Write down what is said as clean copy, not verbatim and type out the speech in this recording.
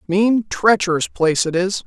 Mean, treacherous place it is.